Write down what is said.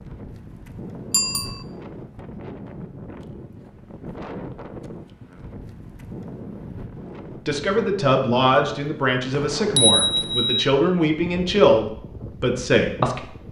Discovered the tub lodged in the branches of a sycamore, with the children weeping and chilled, but safe.